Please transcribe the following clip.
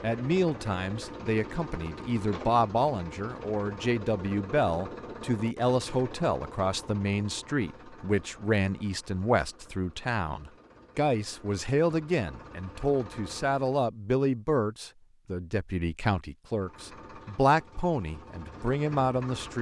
At meal times, they accompanied either Bob Ollinger or J.W. Bell to the Ellis Hotel across the main street, which ran east and west through town. Geis was hailed again and told to saddle up Billy Burt's, the deputy county clerk's, black pony and bring him out on the street.